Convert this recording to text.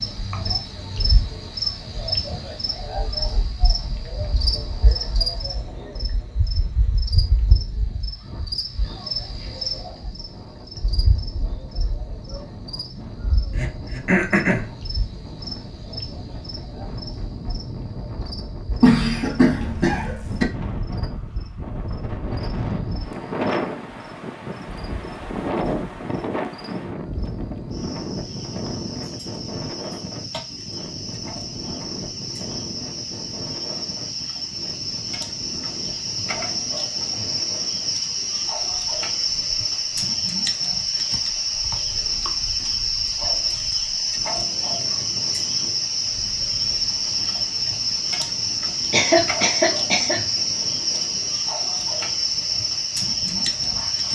(no speech)